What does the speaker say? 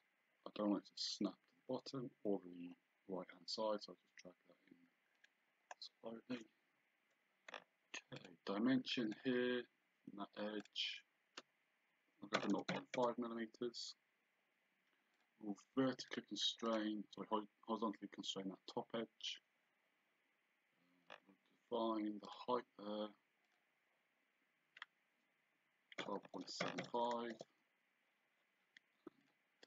I don't want it to snap to the bottom or the right hand side, so I'll just drag that in slowly. Okay, dimension here from that edge, I'll go for 0.5mm. We'll vertically constrain, sorry, horizontally constrain that top edge. We'll define the height there, 12.75.